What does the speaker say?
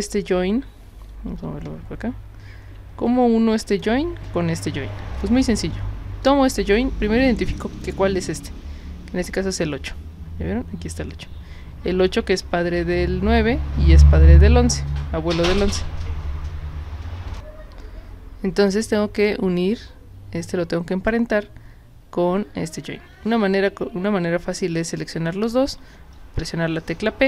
este join, vamos a verlo por acá. ¿Cómo uno este join con este join? Pues muy sencillo. Tomo este join, primero identifico que cuál es este. En este caso es el 8. ¿Ya vieron? Aquí está el 8. El 8 que es padre del 9 y es padre del 11, abuelo del 11. Entonces tengo que unir, lo tengo que emparentar con este join. Una manera fácil es seleccionar los dos, presionar la tecla P